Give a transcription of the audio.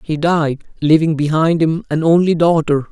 He died, leaving behind him an only daughter.